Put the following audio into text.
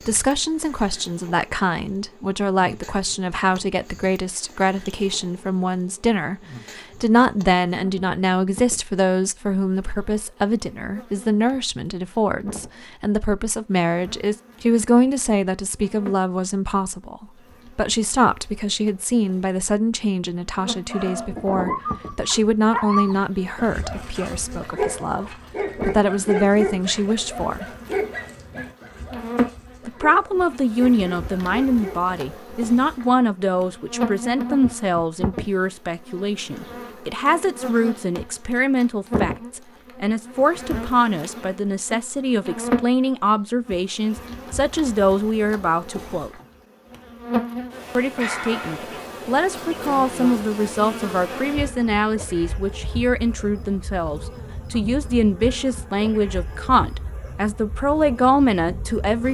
Discussions and questions of that kind, which are like the question of how to get the greatest gratification from one's dinner, did not then and do not now exist for those for whom the purpose of a dinner is the nourishment it affords, and the purpose of marriage is— She was going to say that to speak of love was impossible, but she stopped because she had seen by the sudden change in Natasha 2 days before that she would not only not be hurt if Pierre spoke of his love, but that it was the very thing she wished for. The problem of the union of the mind and the body is not one of those which present themselves in pure speculation. It has its roots in experimental facts, and is forced upon us by the necessity of explaining observations such as those we are about to quote. Critical statement. Let us recall some of the results of our previous analyses which here intrude themselves, to use the ambitious language of Kant, as the prolegomena to every